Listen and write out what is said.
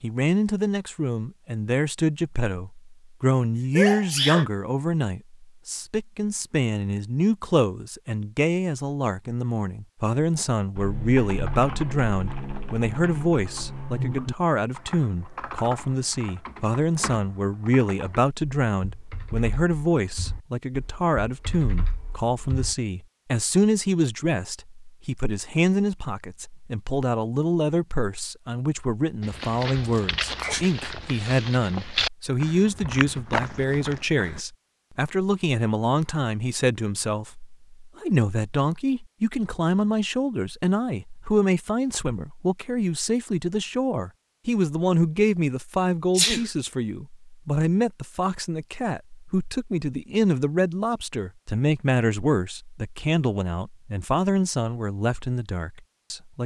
He ran into the next room, and there stood Geppetto, grown years younger overnight, spick and span in his new clothes and gay as a lark in the morning. Father and son were really about to drown when they heard a voice, like a guitar out of tune, call from the sea. Father and son were really about to drown when they heard a voice, like a guitar out of tune, call from the sea. As soon as he was dressed, he put his hands in his pockets and pulled out a little leather purse on which were written the following words. Ink he had none, so he used the juice of blackberries or cherries. After looking at him a long time, he said to himself, I know that donkey. You can climb on my shoulders, and I, who am a fine swimmer, will carry you safely to the shore. He was the one who gave me the 5 gold pieces for you, but I met the fox and the cat, who took me to the Inn of the Red Lobster. To make matters worse, the candle went out, and father and son were left in the dark.